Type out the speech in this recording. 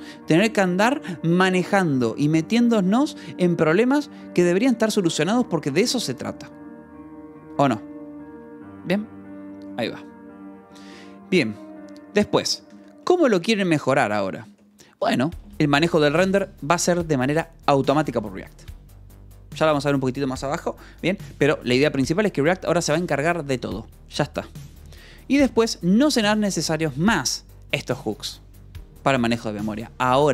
tener que andar manejando y metiéndonos en problemas que deberían estar solucionados porque de eso se trata. ¿O no? Bien, ahí va. Bien, después, ¿cómo lo quieren mejorar ahora? Bueno, el manejo del render va a ser de manera automática por React. Ya lo vamos a ver un poquitito más abajo, bien, pero la idea principal es que React ahora se va a encargar de todo. Ya está. Y después no serán necesarios más estos hooks para el manejo de memoria. Ahora